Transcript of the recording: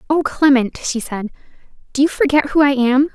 "Oh, Clement," she said, "do you forget who I am?